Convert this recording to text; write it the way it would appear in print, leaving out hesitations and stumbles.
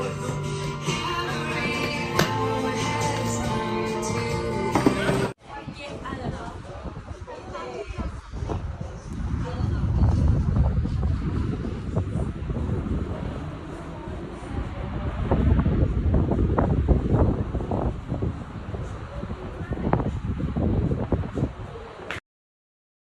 (no speech)